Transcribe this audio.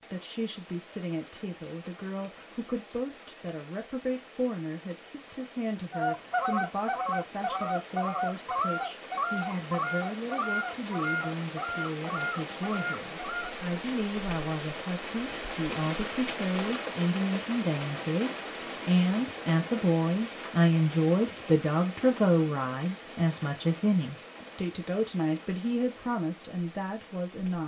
that she should be sitting at table with a girl who could boast that a reprobate foreigner had kissed his hand to her from the box of a fashionable four-horsed coach. He had but very little work to do during the period of his boyhood. I believe I was accustomed to all the cliches and the inconveniences, and, as a boy, I enjoyed the Dog Prevost ride as much as any. State to go tonight, but he had promised, and that was enough.